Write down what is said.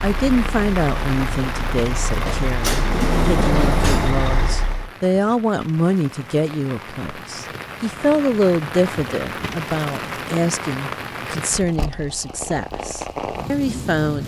I didn't find out anything today, said Cherry, picking off her gloves. They all want money to get you a place. He felt a little diffident about asking concerning her success. Cherry found